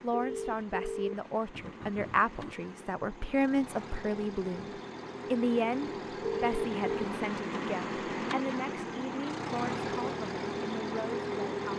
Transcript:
Lawrence found Bessie in the orchard under apple trees that were pyramids of pearly bloom. In the end, Bessie had consented to go, and the next evening Lawrence called for her in the rose-red